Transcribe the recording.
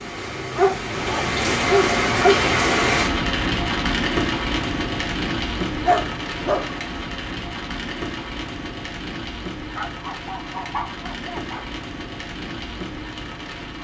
(no speech)